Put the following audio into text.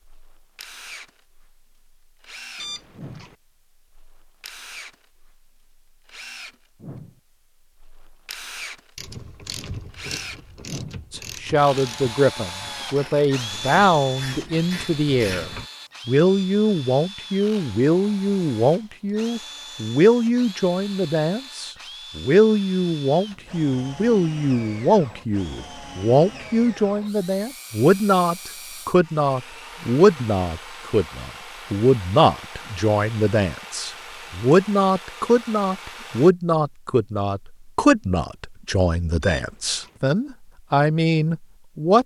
shouted the Griffin, with a bound into the air. Will you, won't you, will you, won't you? Will you join the dance? Will you, won't you, will you, won't you? Won't you join the dance? Would not, could not, would not, could not, would not join the dance. Would not, could not, would not, could not join the dance. Then, I mean, what